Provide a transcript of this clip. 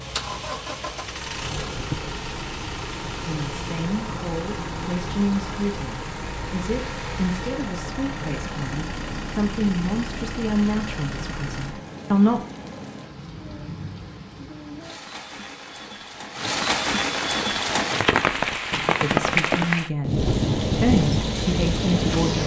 In the same cold, questioning scrutiny, as if, instead of a sweet face present, something monstrously unnatural was present. Shall not. The speaking again. Then he hastened toward the